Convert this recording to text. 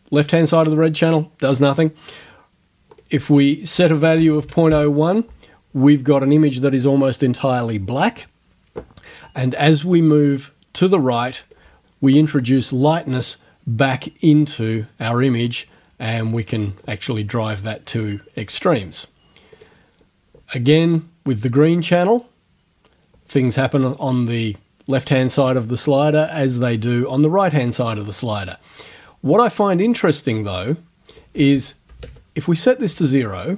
left-hand side of the red channel, does nothing. If we set a value of 0.01, we've got an image that is almost entirely black. And as we move to the right, we introduce lightness back into our image, and we can actually drive that to extremes. Again, with the green channel, things happen on the left-hand side of the slider as they do on the right-hand side of the slider. What I find interesting though is if we set this to 0,